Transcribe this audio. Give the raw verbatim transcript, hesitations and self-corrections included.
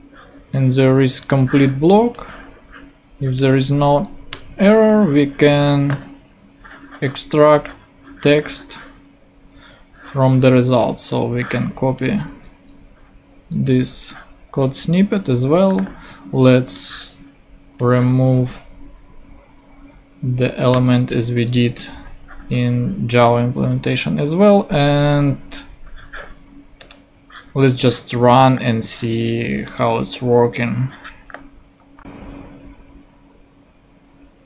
and there is complete block. If there is no error, we can extract text from the result. So we can copy this code snippet as well. Let's remove the element as we did in Java implementation as well, and let's just run and see how it's working.